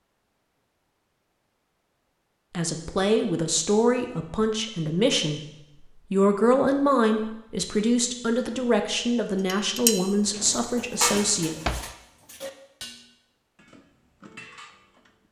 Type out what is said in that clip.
As a play with a story, a punch, and a mission, Your Girl and Mine is produced under the direction of the National Women's Suffrage Association.